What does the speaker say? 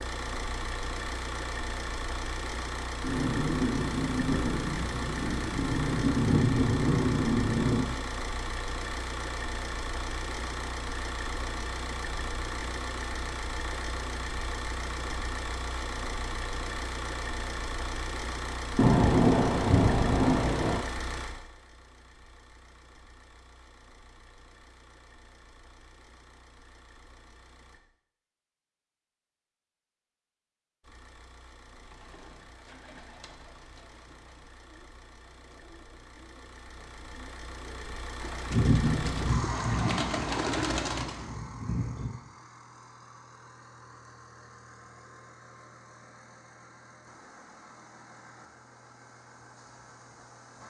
(no speech)